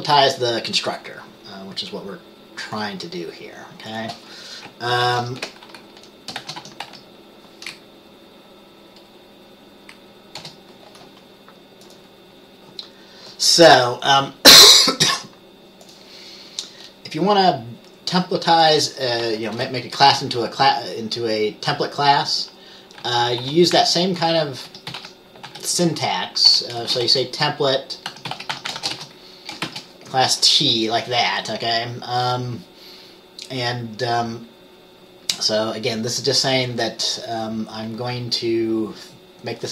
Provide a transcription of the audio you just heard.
Ties the constructor, which is what we're trying to do here, okay? If you want to templatize, make a class into a template class, you use that same kind of syntax. So you say template class T, like that, okay? So again, this is just saying that I'm going to make this